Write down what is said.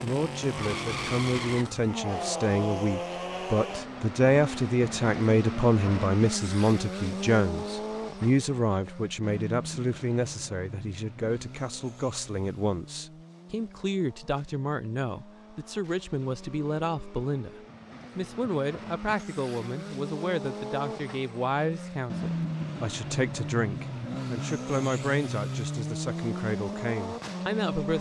Lord Giblet had come with the intention of staying a week, but the day after the attack made upon him by Mrs. Montacute Jones, news arrived which made it absolutely necessary that he should go to Castle Gosling at once. It became clear to Dr. Martineau that Sir Richmond was to be let off Belinda. Miss Winwood, a practical woman, was aware that the doctor gave wise counsel. I should take to drink, and should blow my brains out just as the second cradle came. I'm out for birthday.